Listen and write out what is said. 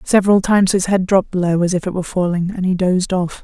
Several times his head dropped low as if it were falling, and he dozed off.